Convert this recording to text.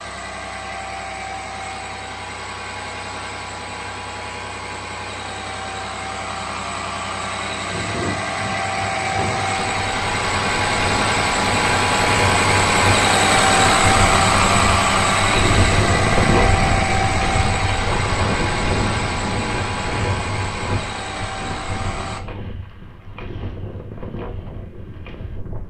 (no speech)